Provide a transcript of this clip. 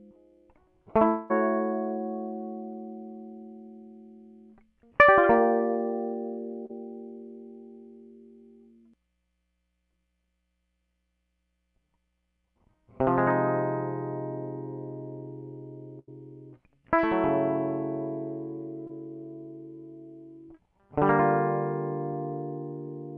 (no speech)